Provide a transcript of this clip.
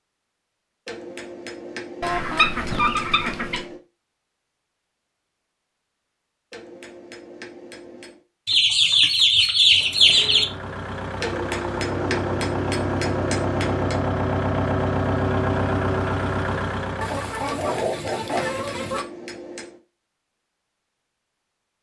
(no speech)